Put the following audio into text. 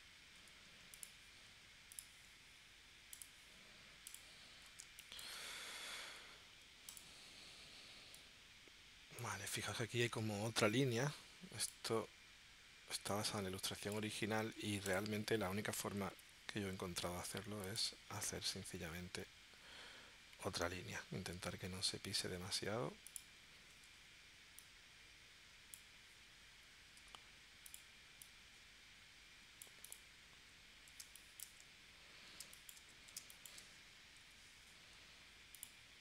Vale, fijaos que aquí hay como otra línea. Esto está basado en la ilustración original y realmente la única forma que yo he encontrado de hacerlo es hacer sencillamente otra línea. Intentar que no se pise demasiado.